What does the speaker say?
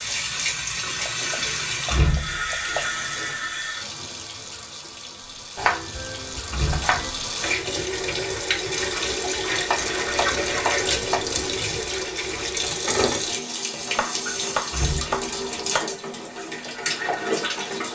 (no speech)